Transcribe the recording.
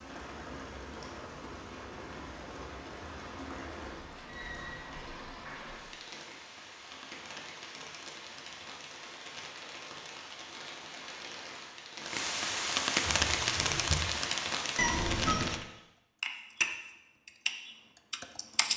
(no speech)